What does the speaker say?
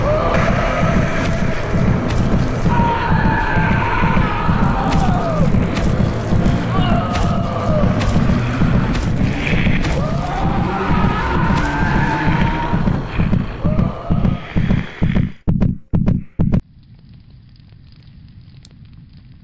(no speech)